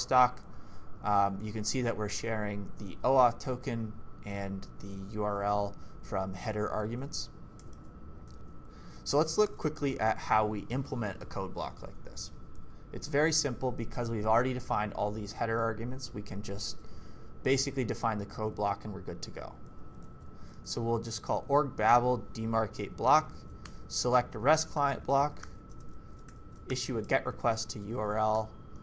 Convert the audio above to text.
stock. You can see that we're sharing the OAuth token and the URL from header arguments. So let's look quickly at how we implement a code block like this. It's very simple because we've already defined all these header arguments. We can just basically define the code block and we're good to go. So we'll just call org babel demarcate block, select a REST client block, issue a GET request to URL,